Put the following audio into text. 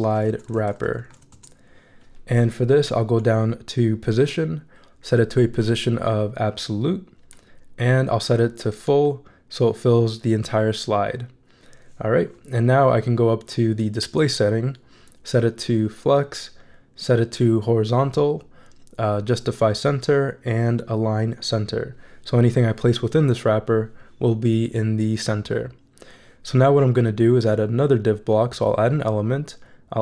slide wrapper. And for this, I'll go down to position, set it to a position of absolute, and I'll set it to full so it fills the entire slide. All right, and now I can go up to the display setting, set it to flex, set it to horizontal, justify center, and align center. So anything I place within this wrapper will be in the center. So now what I'm going to do is add another div block. So I'll add an element.